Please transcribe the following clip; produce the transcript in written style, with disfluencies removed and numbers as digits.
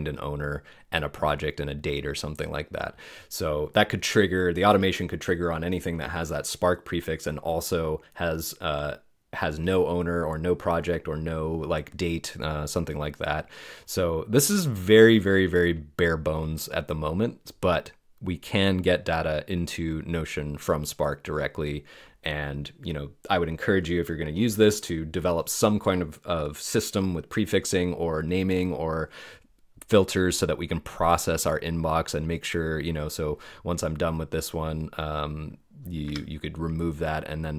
an owner and a project and a date or something like that. So that could trigger, the automation could trigger on anything that has that Spark prefix and also has no owner or no project or no like date, something like that. So this is very, very, very bare bones at the moment, but we can get data into Notion from Spark directly. And, you know, I would encourage you, if you're going to use this, to develop some kind of system with prefixing or naming or filters so that we can process our inbox and make sure, you know, so once I'm done with this one, you could remove that and then